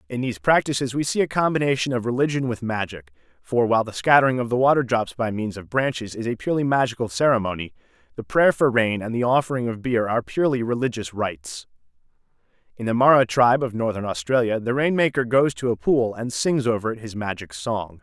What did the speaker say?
In these practices, we see a combination of religion with magic, for while the scattering of the water drops by means of branches is a purely magical ceremony, the prayer for rain and the offering of beer are purely religious rites. In the Mara tribe of northern Australia, the rainmaker goes to a pool and sings over it his magic song.